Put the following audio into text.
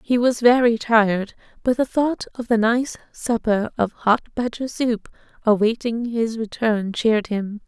He was very tired, but the thought of the nice supper of hot badger soup awaiting his return cheered him.